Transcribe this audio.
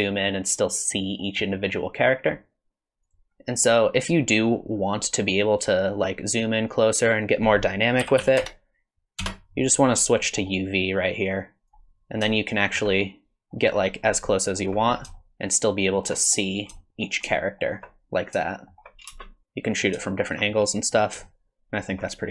zoom in and still see each individual character. And so if you do want to be able to like zoom in closer and get more dynamic with it, you just want to switch to UV right here. And then you can actually get like as close as you want and still be able to see each character like that. You can shoot it from different angles and stuff. And I think that's pretty